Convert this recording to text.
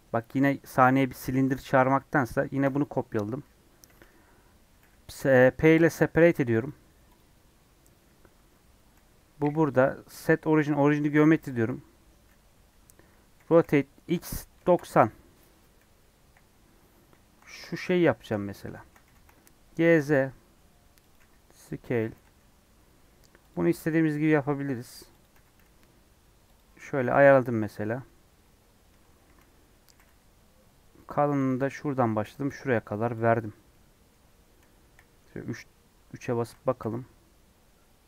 Bak yine sahneye bir silindir çağırmaktansa yine bunu kopyaladım. P ile separate ediyorum. Bu burada. Set origin, orijini geometri diyorum. Rotate x 90. Şu şeyi yapacağım mesela. GZ scale. Bunu istediğimiz gibi yapabiliriz. Şöyle ayarladım mesela. Kalınlığını da şuradan başladım. Şuraya kadar verdim. 3'e basıp bakalım.